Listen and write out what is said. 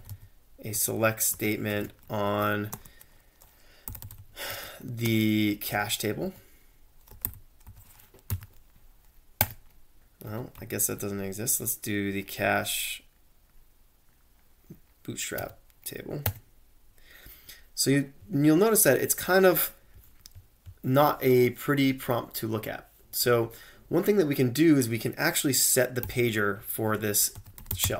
a select statement on the cache table. Well, I guess that doesn't exist. Let's do the cache bootstrap table. So you'll notice that it's kind of not a pretty prompt to look at. So one thing that we can do is we can actually set the pager for this shell.